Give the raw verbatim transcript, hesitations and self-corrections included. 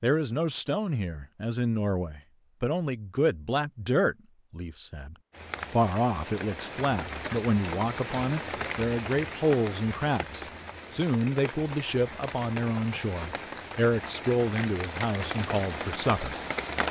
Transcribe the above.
"There is no stone here, as in Norway, but only good black dirt," Leif said. "Far off it looks flat, but when you walk upon it there are great holes and cracks." Soon they pulled the ship up on their own shore. Eric strolled into his house and called for supper.